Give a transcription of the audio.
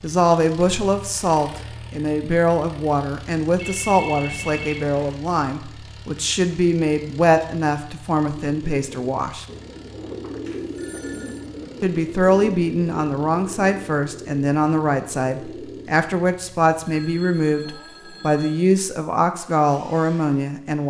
Dissolve a bushel of salt in a barrel of water, and with the salt water slake a barrel of lime, which should be made wet enough to form a thin paste or wash. It should be thoroughly beaten on the wrong side first and then on the right side, after which spots may be removed by the use of ox gall or ammonia and water.